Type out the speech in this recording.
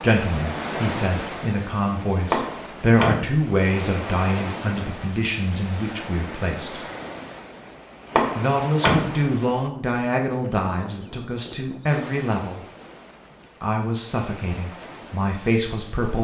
"Gentlemen," he said, in a calm voice, "there are two ways of dying under the conditions in which we're placed." The Nautilus would do long diagonal dives that took us to every level. I was suffocating. My face was purple.